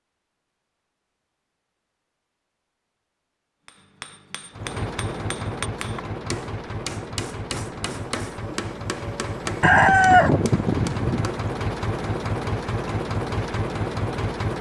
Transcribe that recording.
(no speech)